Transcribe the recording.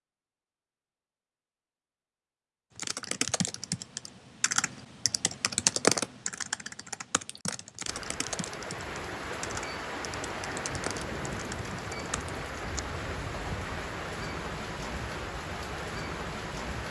(no speech)